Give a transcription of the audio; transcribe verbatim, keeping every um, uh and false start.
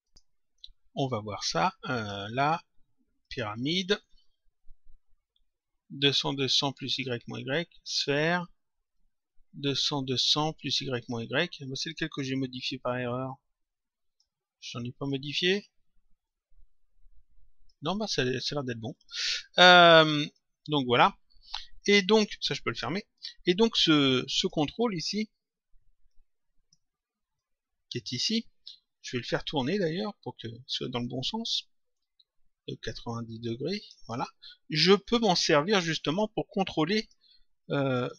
On va voir ça. Euh, là, pyramide. deux cents, deux cents plus y moins y. Sphère. deux cents, deux cents plus y moins y. C'est lequel que j'ai modifié par erreur? J'en ai pas modifié. Non, bah ça, ça a l'air d'être bon. Euh, donc voilà. Et donc, ça je peux le fermer. Et donc ce, ce contrôle ici, qui est ici, je vais le faire tourner d'ailleurs pour que ce soit dans le bon sens. De quatre-vingt-dix degrés, voilà. Je peux m'en servir justement pour contrôler euh,